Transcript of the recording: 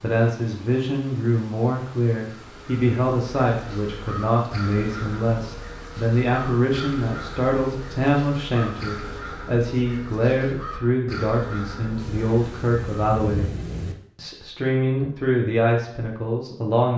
But as his vision grew more clear, he beheld a sight which could not amaze him less than the apparition that startled Tam O'Shanter as he glared through the darkness into the old kirk of Alloway, streaming through the ice pinnacles along